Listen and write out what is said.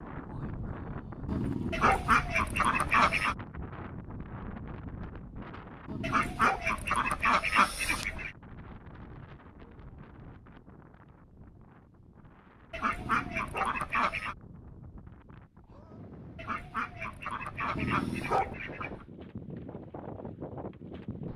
(no speech)